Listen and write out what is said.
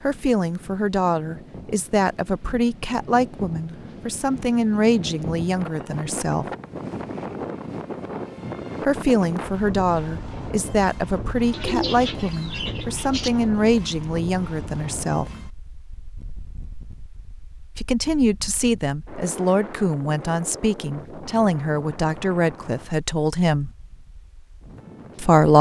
Her feeling for her daughter is that of a pretty cat-like woman for something enragingly younger than herself. Her feeling for her daughter is that of a pretty cat-like woman for something enragingly younger than herself. She continued to see them as Lord Combe went on speaking, telling her what Dr. Redcliffe had told him. Far